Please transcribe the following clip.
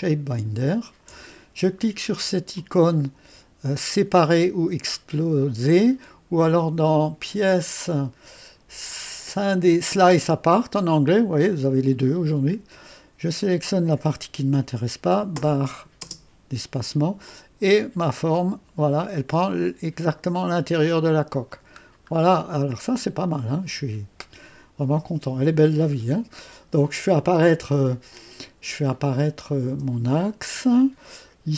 Shapebinder. Je clique sur cette icône séparer ou exploser, ou alors dans pièces, scinder, slice apart en anglais, vous voyez, vous avez les deux aujourd'hui. Je sélectionne la partie qui ne m'intéresse pas, barre d'espacement, et ma forme, voilà, elle prend exactement l'intérieur de la coque. Voilà, alors ça c'est pas mal, hein, je suis vraiment content, elle est belle la vie. Hein. Donc je fais apparaître mon axe.